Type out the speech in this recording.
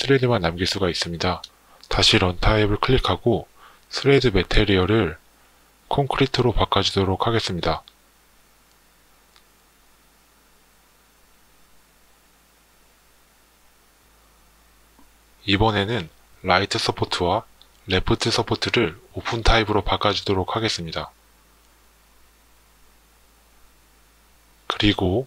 스레드만 남길 수가 있습니다. 다시 런타입을 클릭하고 스레드 매테리얼을 콘크리트로 바꿔주도록 하겠습니다. 이번에는 라이트 서포트와 레프트 서포트를 오픈 타입으로 바꿔주도록 하겠습니다. 그리고